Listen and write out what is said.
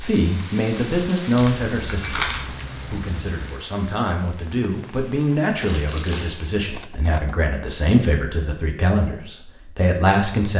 Fee made the business known to her sister, who considered for some time what to do, but being naturally of a good disposition, and having granted the same favour to the 3 calenders, they at last consented.